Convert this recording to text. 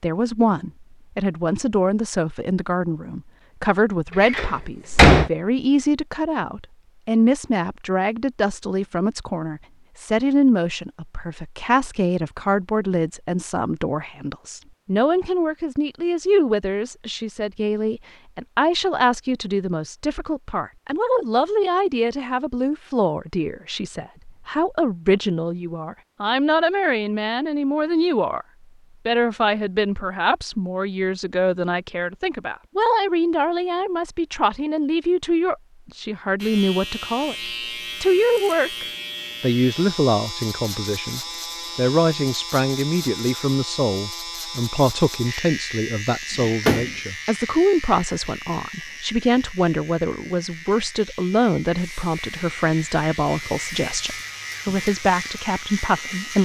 There was one. It had once adorned the sofa in the garden room, covered with red poppies, very easy to cut out, and Miss Mapp dragged it dustily from its corner, setting in motion a perfect cascade of cardboard lids and some door handles. "No one can work as neatly as you, Withers," she said gaily, "and I shall ask you to do the most difficult part. And what a lovely idea to have a blue floor, dear," she said. "How original you are." "I'm not a marrying man any more than you are. Better if I had been, perhaps, more years ago than I care to think about." "Well, Irene, darling, I must be trotting and leave you to your—" She hardly knew what to call it. "To your work." They used little art in composition. Their writing sprang immediately from the soul, and partook intensely of that soul's nature. As the cooling process went on, she began to wonder whether it was Worsted alone that had prompted her friend's diabolical suggestion. For with his back to Captain Puffin and